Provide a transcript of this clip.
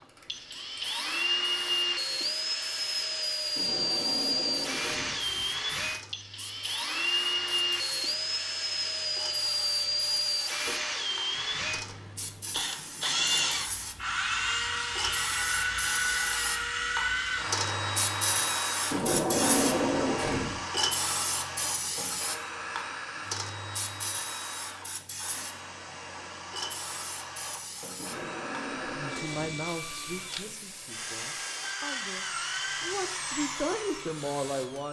My mouth sweet kisses, people. What's to be done with them all I want?